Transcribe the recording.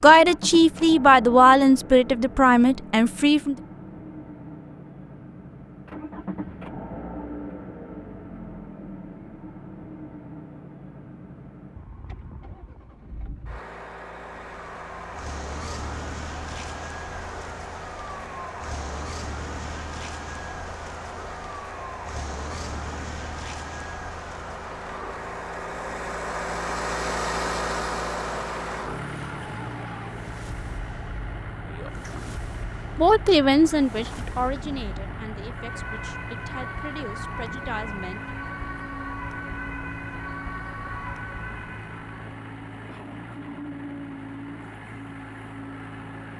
guided chiefly by the violent spirit of the primate and free from the both the events in which it originated and the effects which it had produced prejudiced men.